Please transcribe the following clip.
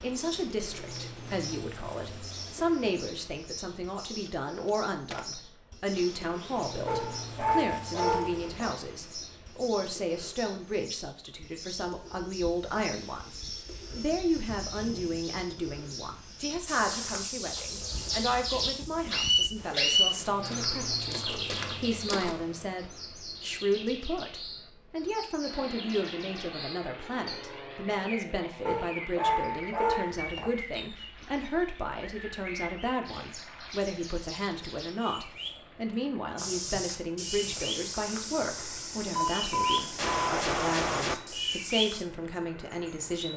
In such a district, as you would call it, some neighbors think that something ought to be done or undone. A new town hall built, clearance of inconvenient houses, or say a stone bridge substituted for some ugly old iron one. There you have undoing and doing in one. She has had her country wedding, and I have got rid of my house to some fellows who are starting a preparatory school. He smiled and said, "Shrewdly put. And yet from the point of view of the native of another planet, the man is benefited by the bridge building if it turns out a good thing, and hurt by it if it turns out a bad one, whether he puts a hand to it or not. And meanwhile he is benefiting the bridge builders by his work, whatever that may be," he said loudly. It saved him from coming to any decision